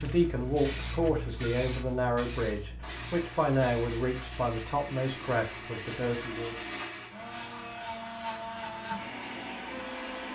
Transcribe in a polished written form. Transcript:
The deacon walked cautiously over the narrow bridge, which by now was reached by the topmost crests of the Dirty Wood.